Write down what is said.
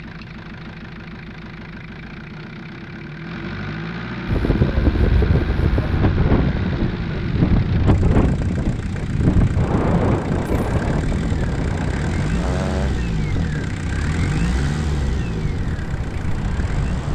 (no speech)